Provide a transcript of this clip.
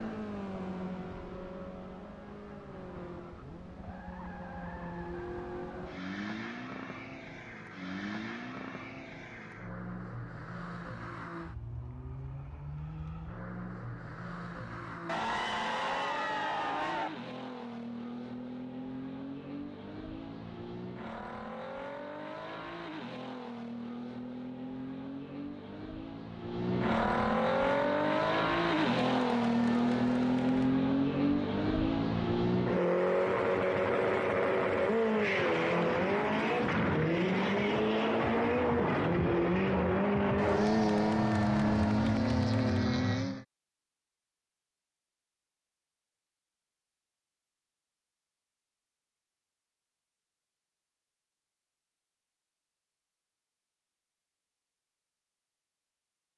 (no speech)